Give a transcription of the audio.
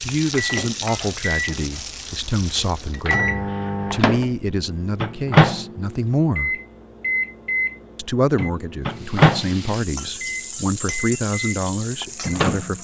To you this is an awful tragedy. His tone softened greatly. To me it is another case, nothing more. There's 2 other mortgages between the same parties, one for $3,000 and the other for